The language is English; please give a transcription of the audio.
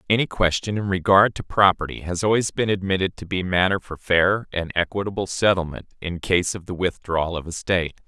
Any question in regard to property has always been admitted to be matter for fair and equitable settlement in case of the withdrawal of estate.